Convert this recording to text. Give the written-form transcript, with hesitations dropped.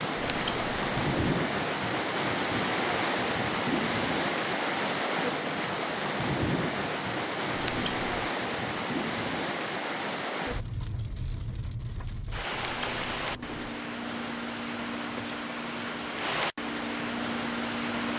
(no speech)